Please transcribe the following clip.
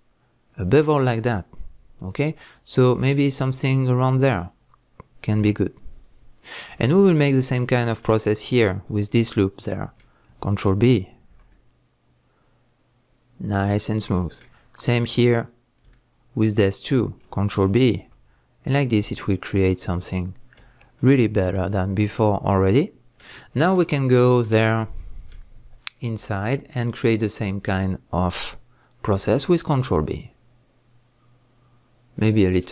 above or like that. Okay, so maybe something around there can be good. And we will make the same kind of process here with this loop there. Control B. Nice and smooth. Same here with this too. Control B. And like this it will create something really better than before already. Now we can go there inside and create the same kind of process with Control B. Maybe a little